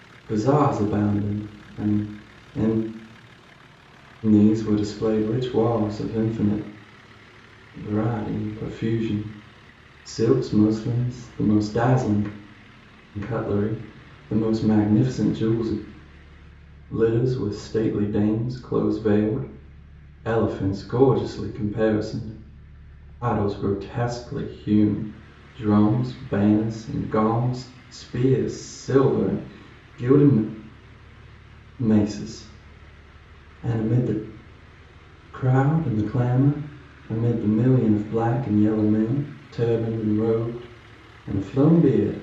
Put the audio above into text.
bazaars abounded, and in these were displayed rich walls of infinite variety and profusion, silks, muslins, the most dazzling cutlery, the most magnificent jewels, litters with stately dames close veiled, elephants gorgeously caparisoned, idols grotesquely hewn, drums, banners, and gongs, spears, silver, and gilded maces. And amid the crowd and the clamor, amid the million of black and yellow men, turbaned and robed, and a flowing beard,